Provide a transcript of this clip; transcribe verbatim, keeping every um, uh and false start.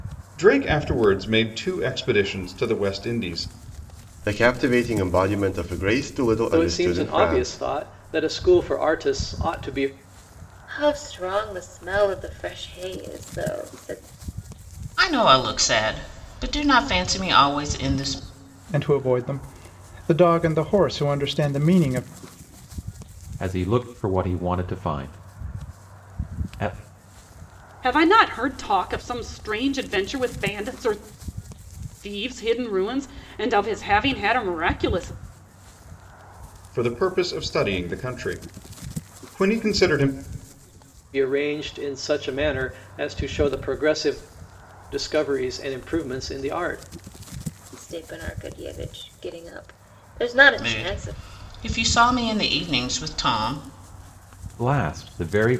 Drake afterwards made two expeditions to the West Indies. The captivating embodiment of a grace too little understood in France. So it seems an obvious thought that a school for artists ought to be... How strong the smell of the fresh hay is, though. I know I look sad, but do not fancy me always in this... And to avoid them, the dog and the horse who understand the meaning of... As he looked for what he wanted to find. At... Have I not heard talk of some strange adventure with bandits or thieves, hidden ruins, and of his having had a miraculous... For the purpose of studying the country. When he considered him... be arranged in such a manner as to show the progressive discoveries and improvements in the art. Stepan Arkadyevich, getting up. There's not a Mood. chance of... If you saw me in the evenings with Tom... Last, the very